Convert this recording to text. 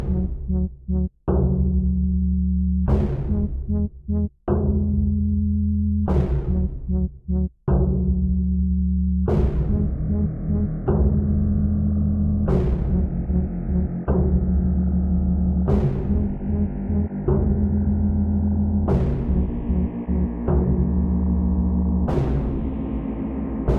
(no speech)